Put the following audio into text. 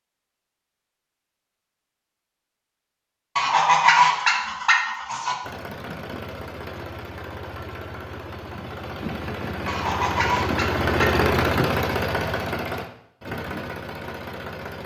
(no speech)